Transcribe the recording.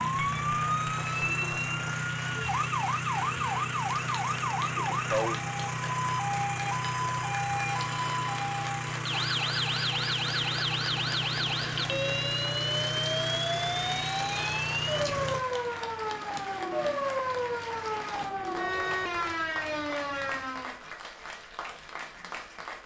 (no speech)